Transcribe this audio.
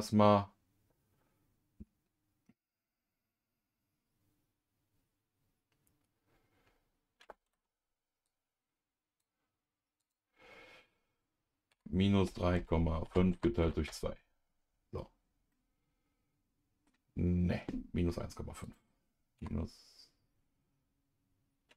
Mal. Minus 3,5 geteilt durch 2. So. Ne, minus 1,5. Minus